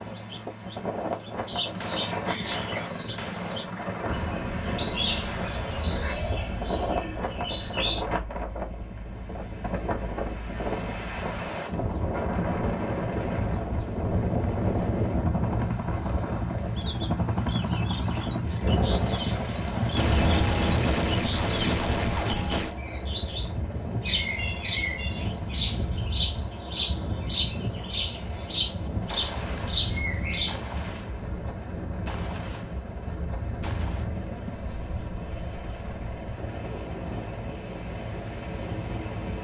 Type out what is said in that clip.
(no speech)